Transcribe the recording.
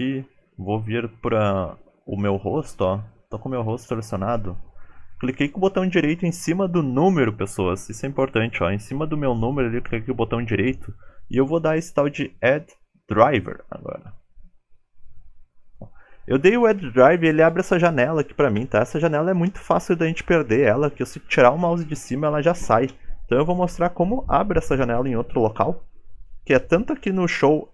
E vou vir para o meu rosto, ó. Tô com o meu rosto selecionado. Cliquei com o botão direito em cima do número, pessoas. Isso é importante, ó. Em cima do meu número ali, cliquei com o botão direito. E eu vou dar esse tal de Add Driver agora. Eu dei o Add Driver e ele abre essa janela aqui pra mim, tá? Essa janela é muito fácil da gente perder ela, que se tirar o mouse de cima ela já sai. Então eu vou mostrar como abre essa janela em outro local, que é tanto aqui no Show